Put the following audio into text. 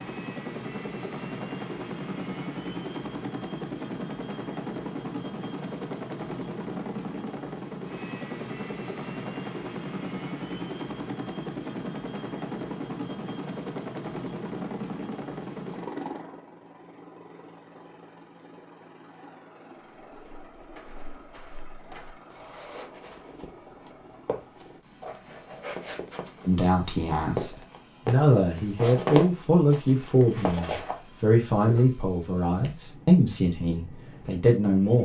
Doubt he has. No, he hath all full of euphorbia, very finely pulverized. Said he, they did no more.